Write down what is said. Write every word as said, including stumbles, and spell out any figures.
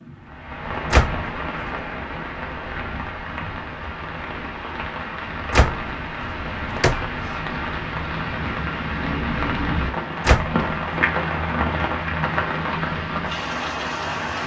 (no speech)